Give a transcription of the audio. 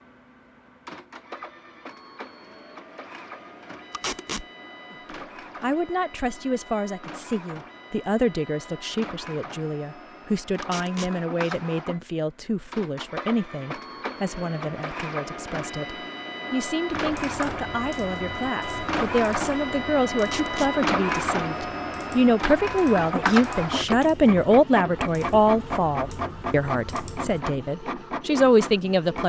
I would not trust you as far as I could see you. The other diggers looked sheepishly at Julia, who stood eyeing them in a way that made them feel too foolish for anything, as one of them afterwards expressed it. You seem to think yourself the idol of your class, but there are some of the girls who are too clever to be deceived. You know perfectly well that you've been shut up in your old laboratory all fall. Your heart, said David. She's always thinking of the